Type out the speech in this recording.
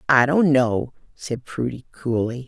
"I don't know," said Prudy coolly.